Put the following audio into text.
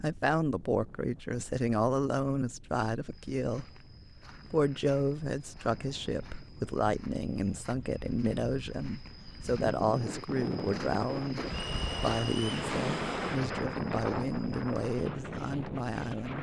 I found the poor creature sitting all alone astride of a keel. Poor Jove had struck his ship with lightning and sunk it in mid-ocean, so that all his crew were drowned, while he himself was driven by wind and waves onto my island.